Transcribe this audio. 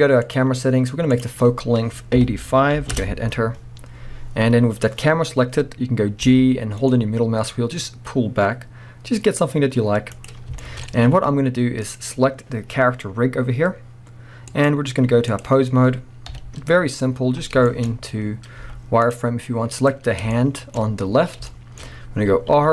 Go to our camera settings. We're going to make the focal length 85. We're going to hit enter. And then with that camera selected, you can go G and holding your middle mouse wheel, just pull back. Just get something that you like. And what I'm going to do is select the character rig over here. And we're just going to go to our pose mode. Very simple. Just go into wireframe if you want. Select the hand on the left. I'm going to go R.